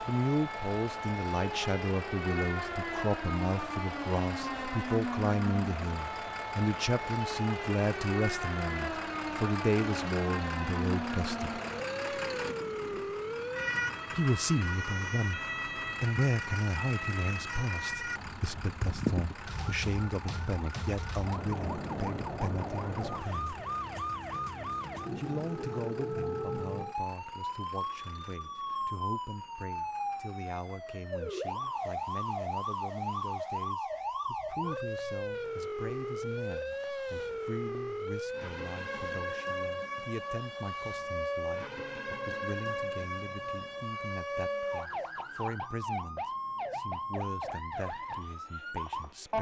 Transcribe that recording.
The mule paused in the light shadow of the willows to crop a mouthful of grass before climbing the hill, and the chaplain seemed glad to rest a moment, for the day was warm and the road dusty. "He will see me if I run, and where can I hide till he has passed?" whispered Gaston, ashamed of his panic, yet unwilling to pay the penalty of his pain. She longed to go with him, but her part was to watch and wait, to hope and pray, till the hour came when she, like many another woman in those days, could prove herself as brave as a man, and freely risk her life for those she loved. The attempt might cost him his life, but was willing to gain liberty even at that price, for imprisonment seemed worse than death to his impatient spirit.